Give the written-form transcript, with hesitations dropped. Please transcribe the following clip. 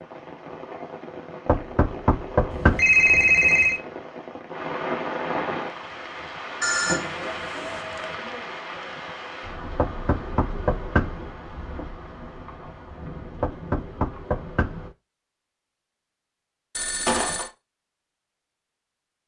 (no speech)